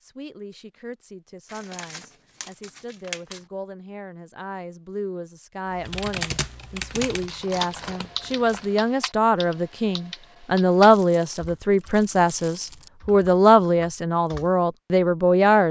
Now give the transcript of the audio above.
Sweetly she curtsied to Sunrise, as he stood there with his golden hair and his eyes blue as the sky at morning, and sweetly she asked him. She was the youngest daughter of the king, and the loveliest of the 3 princesses, who were the loveliest in all the world. They were boyars.